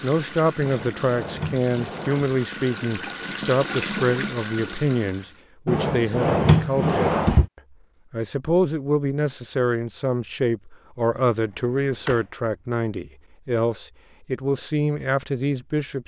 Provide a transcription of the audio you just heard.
No stopping of the tracks can, humanly speaking, stop the spread of the opinions which they have inculcated. I suppose it will be necessary in some shape or other to reassert Tract 90, else it will seem after these bishops